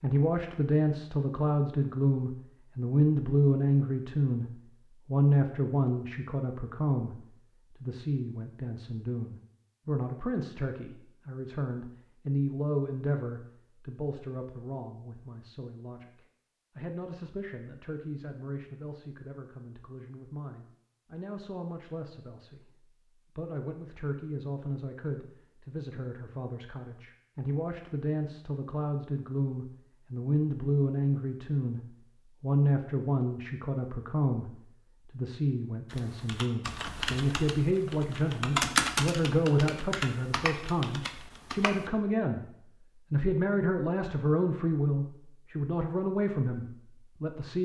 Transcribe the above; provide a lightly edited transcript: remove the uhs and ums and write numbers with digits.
And he watched the dance till the clouds did gloom, and the wind blew an angry tune. One after one she caught up her comb, to the sea went dancing doon. "You are not a prince, Turkey," I returned, in the low endeavor to bolster up the wrong with my silly logic. I had not a suspicion that Turkey's admiration of Elsie could ever come into collision with mine. I now saw much less of Elsie, but I went with Turkey as often as I could to visit her at her father's cottage. And he watched the dance till the clouds did gloom, and the wind blew an angry tune. One after one she caught up her comb, to the sea went dancing doon. Saying if he had behaved like a gentleman and let her go without touching her the first time, she might have come again, and if he had married her at last of her own free will, she would not have run away from him. Let the sea